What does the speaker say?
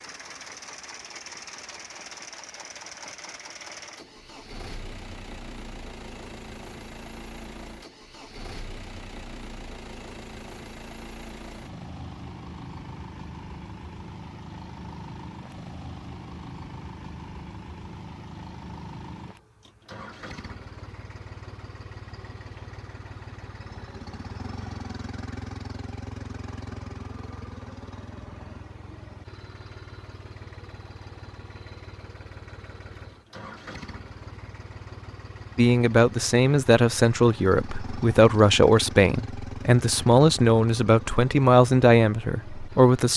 being about the same as that of Central Europe, without Russia or Spain, and the smallest known is about 20 miles in diameter, or with a